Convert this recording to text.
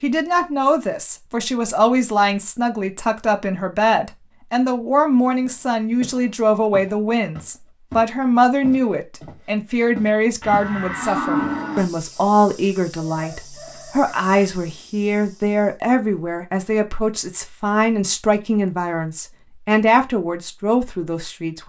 She did not know this, for she was always lying snugly tucked up in her bed, and the warm morning sun usually drove away the winds. But her mother knew it, and feared Mary's garden would suffer, and was all eager delight. Her eyes were here, there, everywhere, as they approached its fine and striking environs, and afterwards drove through those streets